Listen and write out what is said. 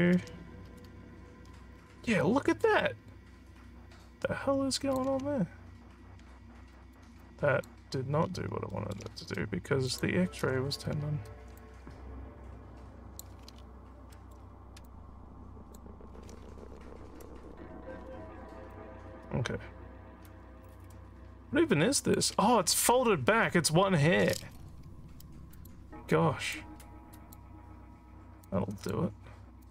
Yeah, look at that. The hell is going on there? That did not do what I wanted it to do because the X-ray was turned on. Okay. What even is this? Oh, it's folded back. It's one hair. Gosh. That'll do it.